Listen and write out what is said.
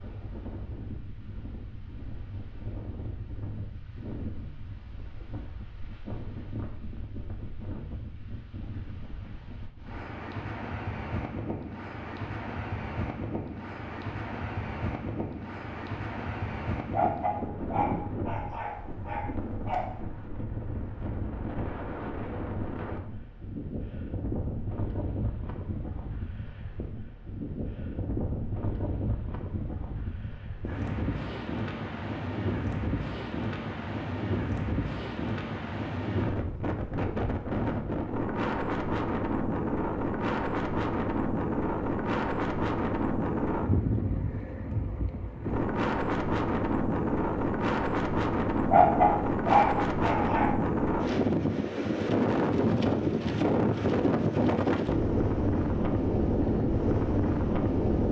(no speech)